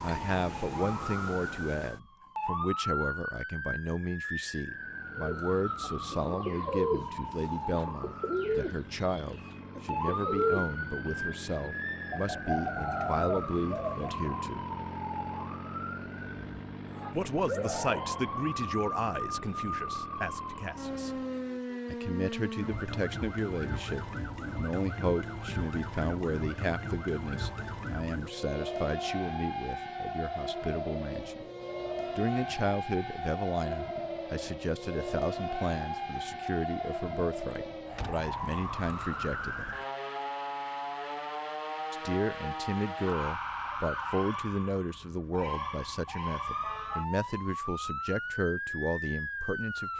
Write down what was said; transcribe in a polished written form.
I have but one thing more to add, from which, however, I can by no means recede. My word so solemnly given to Lady Belmont, that her child should never be owned but with herself, must be inviolably adhered to. What was the sight that greeted your eyes, Confucius? Asked Cassius. I commit her to the protection of your ladyship, and only hope she may be found worthy half the goodness I am satisfied she will meet with at your hospitable mansion. During the childhood of Evelina, I suggested 1,000 plans for the security of her birthright, but I as many times rejected them. This dear and timid girl brought forward to the notice of the world by such a method which will subject her to all the impertinence of